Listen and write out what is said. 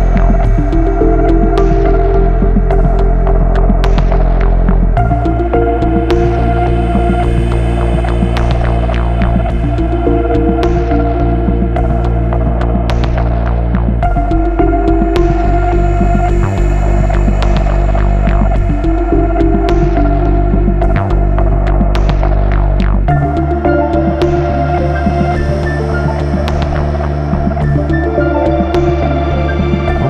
(no speech)